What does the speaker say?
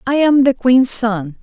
I am the queen's son.